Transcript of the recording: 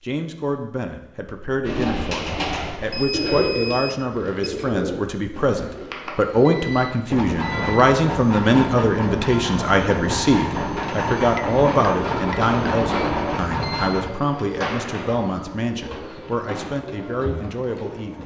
James Gordon Bennett had prepared a dinner for me, at which quite a large number of his friends were to be present, but owing to my confusion, arising from the many other invitations I had received, I forgot all about it and dined elsewhere. I was promptly at Mr. Belmont's mansion, where I spent a very enjoyable evening.